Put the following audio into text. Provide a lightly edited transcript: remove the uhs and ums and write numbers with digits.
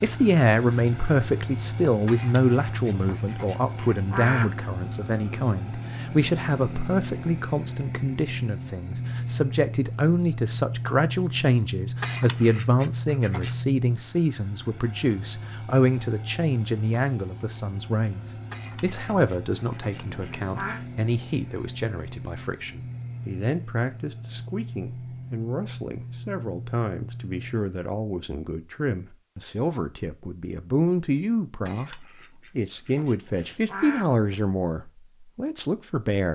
If the air remained perfectly still with no lateral movement or upward and downward currents of any kind, we should have a perfectly constant condition of things subjected only to such gradual changes as the advancing and receding seasons would produce owing to the change in the angle of the sun's rays. This, however, does not take into account any heat that was generated by friction. He then practiced squeaking and rustling several times to be sure that all was in good trim. A silver tip would be a boon to you, Prof. Its skin would fetch $50 or more. Let's look for Bear.